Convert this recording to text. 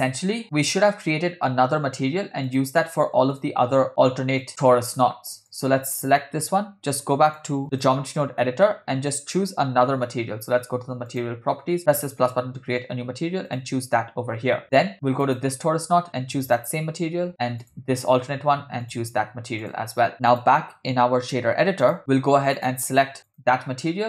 Essentially, we should have created another material and used that for all of the other alternate torus knots. So let's select this one, just go back to the geometry node editor and just choose another material. So let's go to the material properties, press this plus button to create a new material and choose that over here. Then we'll go to this torus knot and choose that same material and this alternate one and choose that material as well. Now back in our shader editor, we'll go ahead and select that material